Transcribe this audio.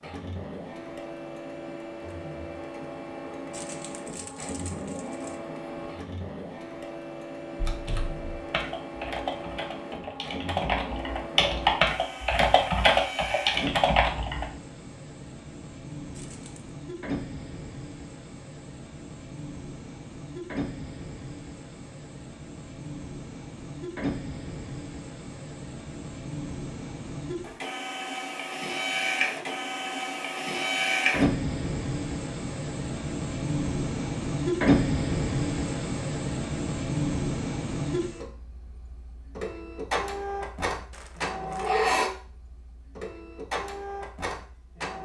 (no speech)